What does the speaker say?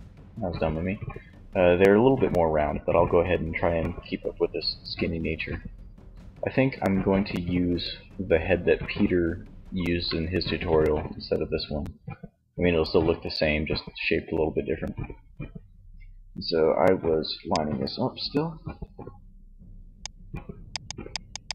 That was dumb of me. They're a little bit more round, but I'll go ahead and try and keep up with this skinny nature. I think I'm going to use the head that Peter used in his tutorial instead of this one. I mean, it'll still look the same, just shaped a little bit different. So I was lining this up still.